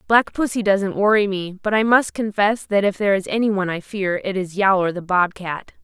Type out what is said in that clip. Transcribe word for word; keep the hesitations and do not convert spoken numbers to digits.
Black Pussy doesn't worry me, but I must confess that if there is anyone I fear, it is Yowler the bobcat.